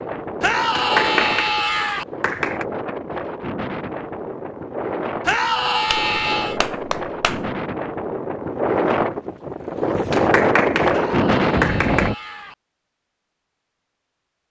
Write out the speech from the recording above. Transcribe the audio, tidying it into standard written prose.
(no speech)